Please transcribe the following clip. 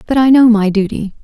but I know my duty.